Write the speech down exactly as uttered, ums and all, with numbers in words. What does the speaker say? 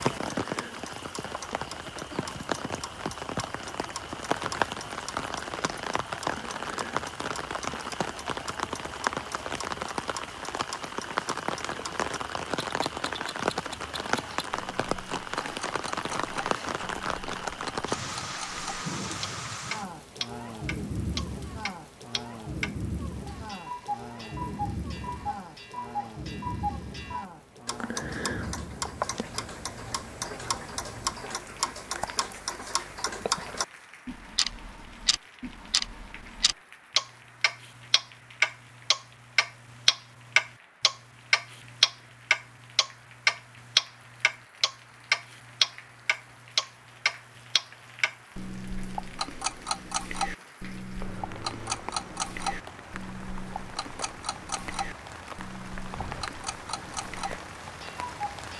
(no speech)